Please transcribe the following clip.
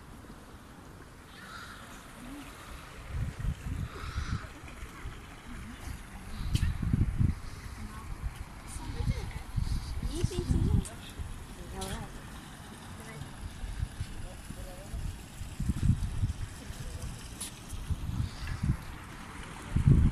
(no speech)